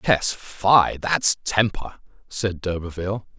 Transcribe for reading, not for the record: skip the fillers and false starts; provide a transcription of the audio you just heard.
"Yes, fie, that's temper," said d'Urberville.